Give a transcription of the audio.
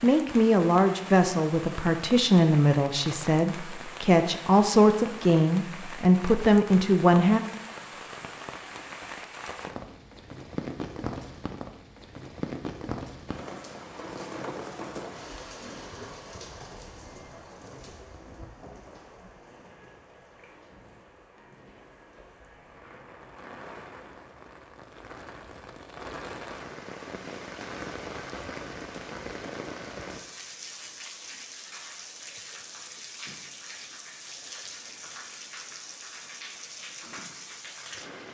"Make me a large vessel with a partition in the middle," she said. "Catch all sorts of game and put them into one half."